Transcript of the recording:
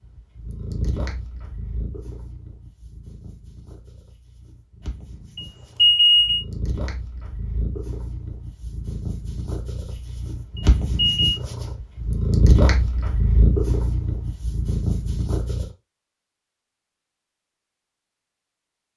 (no speech)